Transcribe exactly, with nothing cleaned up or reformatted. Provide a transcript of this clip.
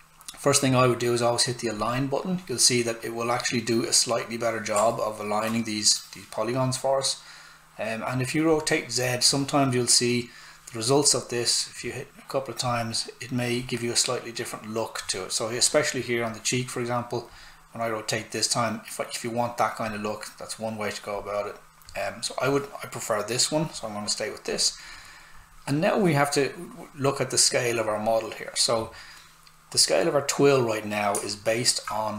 first thing I would do is always hit the align button. You'll see that it will actually do a slightly better job of aligning these, these polygons for us. Um, and if you rotate Z, sometimes you'll see the results of this. If you hit a couple of times, it may give you a slightly different look to it. So especially here on the cheek, for example, when I rotate this time, if, I, if you want that kind of look, that's one way to go about it. Um, so I would I prefer this one, so I'm going to stay with this. And now we have to look at the scale of our model here. So the scale of our twill right now is based on